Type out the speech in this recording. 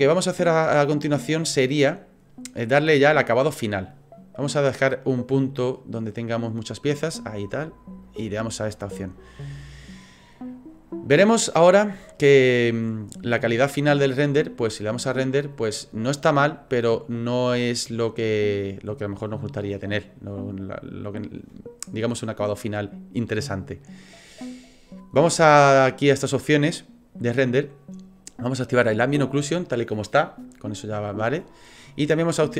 que vamos a hacer a continuación sería darle ya el acabado final. Vamos a dejar un punto donde tengamos muchas piezas, ahí tal, y le damos a esta opción. Veremos ahora que la calidad final del render, pues si le damos a render, pues no está mal, pero no es lo que a lo mejor nos gustaría tener, digamos un acabado final interesante. Vamos aquí a estas opciones de render. Vamos a activar el Ambient Occlusion tal y como está, con eso ya vale. Y también vamos a